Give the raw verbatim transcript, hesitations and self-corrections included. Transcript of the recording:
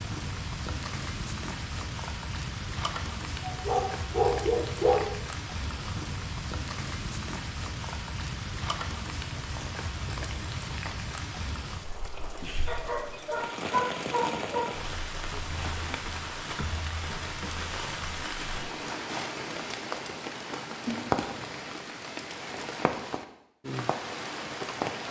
(no speech)